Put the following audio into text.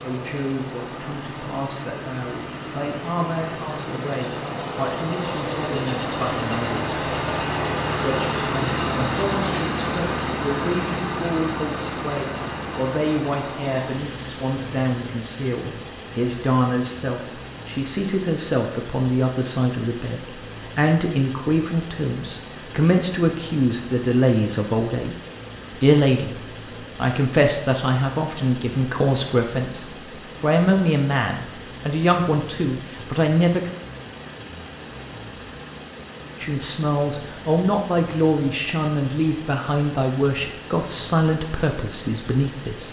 truth, what's come to pass, that they may pass away, but He is permanent forever. So the former shapes will fade, gold coats fled, while they white hair beneath swan's down conceal his Dana's self. She seated herself upon the other side of the bed, and in quavering tones commenced to accuse the delays of old age. Dear lady, I confess that I have often given cause for offence, for I am only a man, and a young one too, but I never smiled. Oh, not thy glory shun, and leave behind thy worship. God's silent purpose is beneath this.